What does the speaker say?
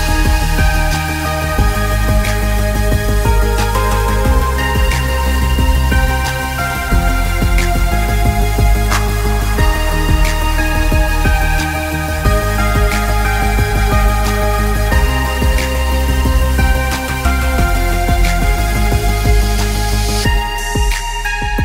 (no speech)